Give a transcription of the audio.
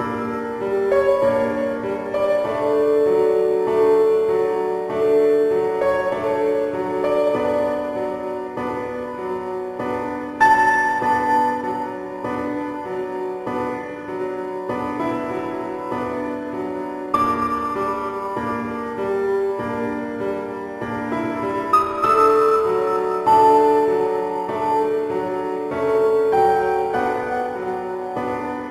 (no speech)